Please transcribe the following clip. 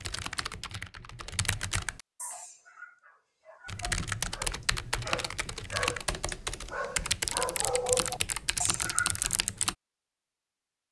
(no speech)